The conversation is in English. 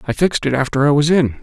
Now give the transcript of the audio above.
I fixed it after I was in.